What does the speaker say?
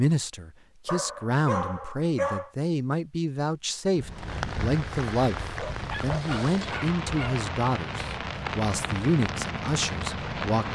minister kissed ground and prayed that they might be vouchsafed length of life. Then he went into his daughters, whilst the eunuchs and ushers walked